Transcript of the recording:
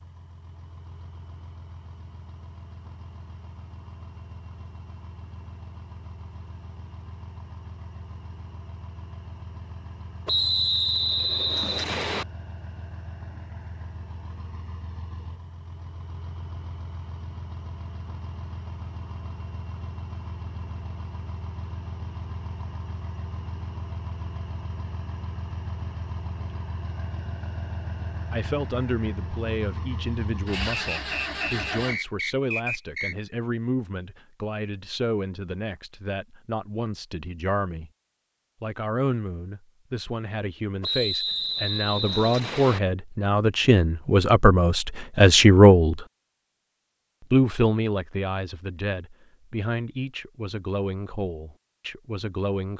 I felt under me the play of each individual muscle. His joints were so elastic, and his every movement glided so into the next, that not once did he jar me. Like our own moon, this one had a human face, and now the broad forehead, now the chin, was uppermost, as she rolled. Blue filmy like the eyes of the dead, behind each was a glowing coal.